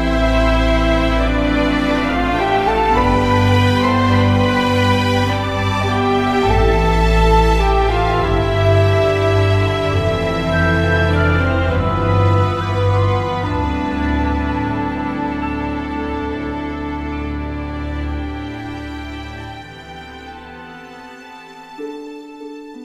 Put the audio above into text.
(no speech)